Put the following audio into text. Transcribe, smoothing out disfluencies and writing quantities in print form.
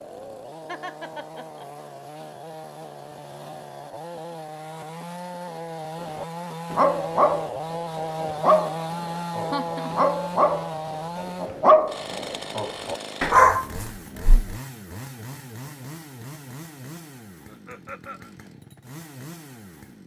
(no speech)